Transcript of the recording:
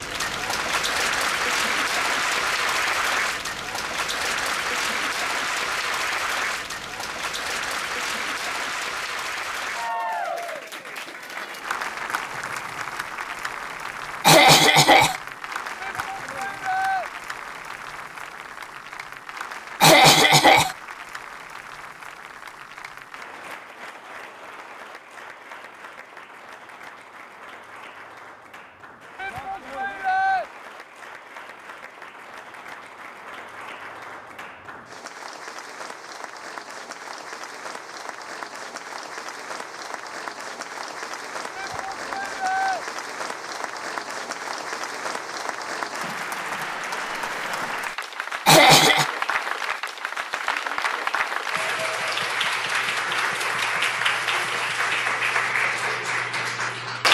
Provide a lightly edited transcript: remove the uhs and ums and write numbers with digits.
(no speech)